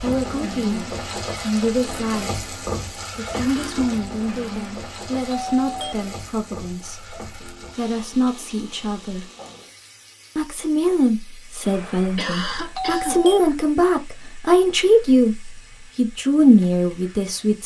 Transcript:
cooking and give us life. But from this moment until then, let us not tempt Providence. Let us not see each other. Maximilian, said Valentine. Maximilian, come back! I entreat you. He drew near with this sweet